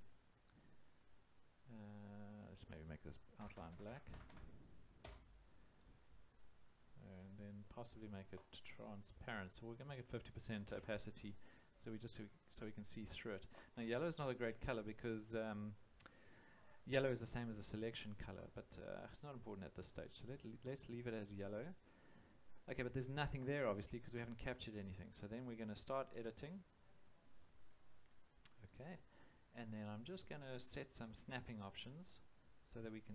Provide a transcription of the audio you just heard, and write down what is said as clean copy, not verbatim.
Let's maybe make this outline black, and then possibly make it transparent. So we're going to make it 50% opacity, so we can see through it. Now yellow is not a great color because yellow is the same as a selection color, but it's not important at this stage, so let's leave it as yellow. Okay, but there's nothing there obviously because we haven't captured anything, so then we're going to start editing. Okay, and then I'm just going to set some snapping options so that we can